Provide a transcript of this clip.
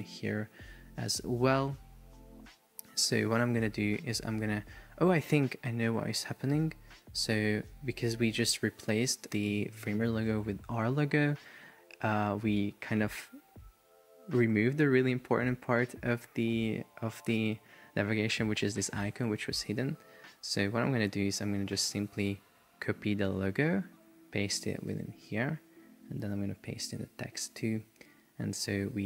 here as well. So what I'm gonna do is I think I know what is happening. So because we just replaced the Framer logo with our logo, we kind of removed the really important part of the navigation, which is this icon, which was hidden. So what I'm going to do is I'm going to just simply copy the logo, paste it within here, and then I'm going to paste in the text too. And so we